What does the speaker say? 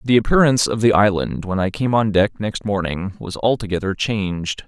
The appearance of the island when I came on deck next morning was altogether changed.